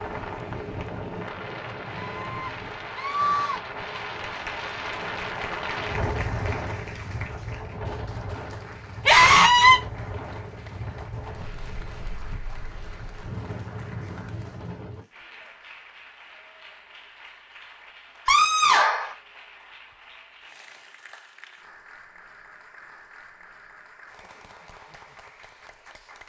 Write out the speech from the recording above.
(no speech)